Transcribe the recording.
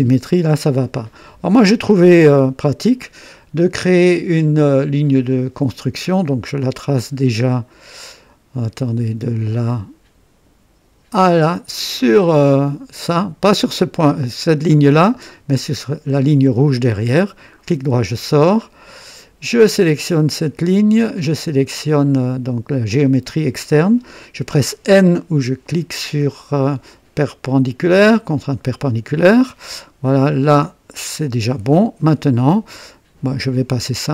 symétrie, là, ça ne va pas. Alors moi, j'ai trouvé pratique de créer une ligne de construction, donc je la trace déjà, attendez, de là à là, sur ça, pas sur ce point, cette ligne-là, mais sur la ligne rouge derrière. Clic droit, je sors. Je sélectionne cette ligne, je sélectionne donc la géométrie externe, je presse N ou je clique sur perpendiculaire, contrainte perpendiculaire. Voilà, là c'est déjà bon. Maintenant, je vais passer ça